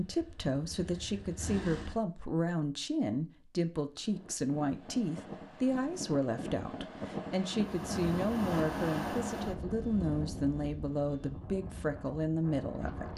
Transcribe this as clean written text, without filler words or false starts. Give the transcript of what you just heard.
tiptoe so that she could see her plump, round chin, dimpled cheeks, and white teeth, the eyes were left out, and she could see no more of her inquisitive little nose than lay below the big freckle in the middle of it.